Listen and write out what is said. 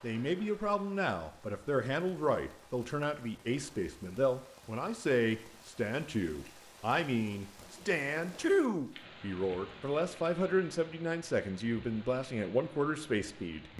They may be a problem now, but if they're handled right, they'll turn out to be ace spacemen. When I say stand to, I mean stand to, he roared. For the last 579 seconds, you've been blasting at 1/4 space speed.